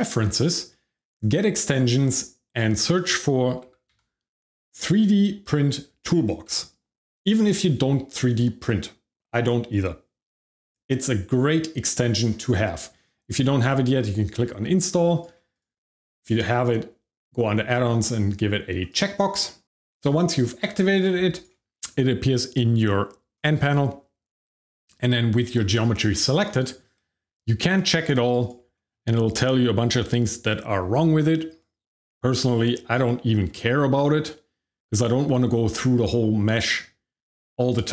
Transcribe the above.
preferences, get extensions, and search for 3D print toolbox. Even if you don't 3D print, I don't either. It's a great extension to have. If you don't have it yet, you can click on install. If you have it, go under add-ons and give it a checkbox. So once you've activated it, it appears in your end panel. And then with your geometry selected, you can check it all and it'll tell you a bunch of things that are wrong with it. Personally, I don't even care about it because I don't want to go through the whole mesh all the time.